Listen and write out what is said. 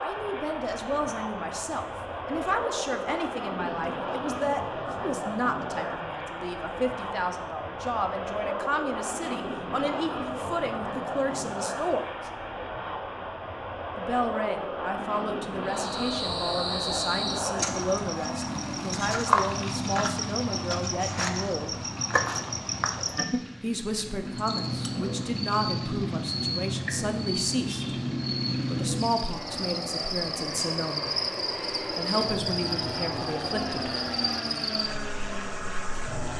I knew Benda as well as I knew myself, and if I was sure of anything in my life, it was that he was not the type of man to leave a $50,000 job and join a communist city on an equal footing with the clerks in the stores. The bell rang. I followed to the recitation hall and was assigned to sit below the rest, because I was the only small Sonoma girl yet enrolled. These whispered comments, which did not improve our situation, suddenly ceased, for the smallpox made its appearance in Sonoma, and helpers were needed to care for the afflicted.